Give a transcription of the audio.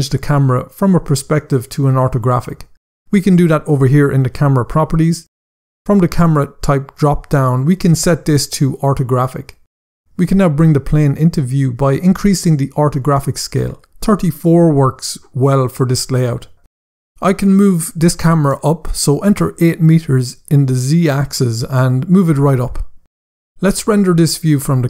the camera from a perspective to an orthographic. We can do that over here in the camera properties. From the camera type drop down, we can set this to orthographic. We can now bring the plane into view by increasing the orthographic scale. 34 works well for this layout. I can move this camera up, so enter 8 meters in the Z axis and move it right up. Let's render this view from the